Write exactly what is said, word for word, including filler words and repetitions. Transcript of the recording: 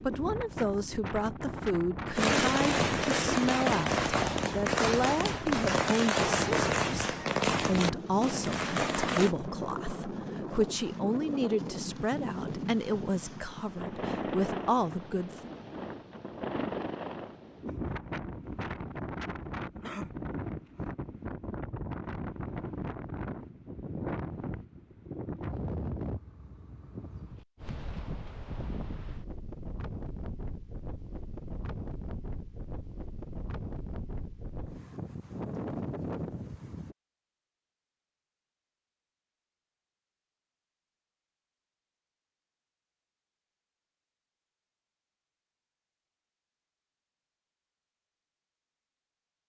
But one of those who brought the food contrived to smell out that the lad who had owned the scissors owned also a tablecloth, which he only needed to spread out, and it was covered with all the good things.